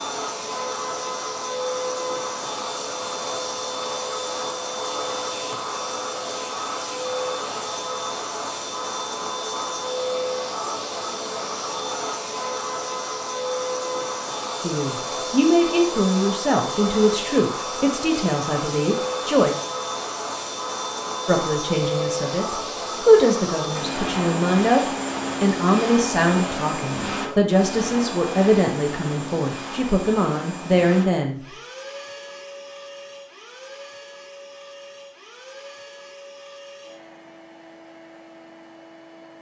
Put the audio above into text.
You made inquiry yourself into its truth, its details, I believe. Joyce, abruptly changing the subject, who does the governors put you in mind of? An ominous sound of talking. The justices were evidently coming forth. She put them on, there and then.